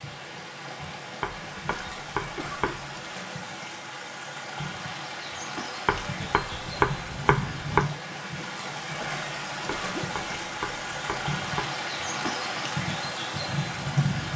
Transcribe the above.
(no speech)